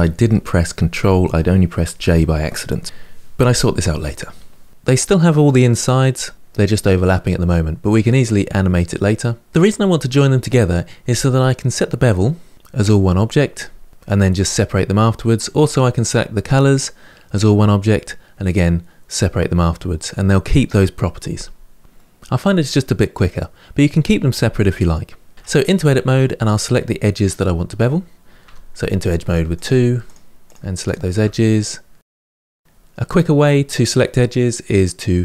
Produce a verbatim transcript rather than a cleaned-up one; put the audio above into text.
I didn't press Control, I'd only pressed J by accident. But I sort this out later. They still have all the insides, they're just overlapping at the moment, but we can easily animate it later. The reason I want to join them together is so that I can set the bevel as all one object, and then just separate them afterwards. Also I can select the colours as all one object, and again separate them afterwards, and they'll keep those properties. I find it's just a bit quicker, but you can keep them separate if you like. So into edit mode, and I'll select the edges that I want to bevel. So into edge mode with two, and select those edges. A quicker way to select edges is to